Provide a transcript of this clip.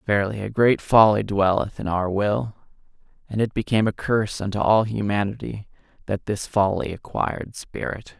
Verily, a great folly dwelleth in our will, and it became a curse unto all humanity that this folly acquired spirit.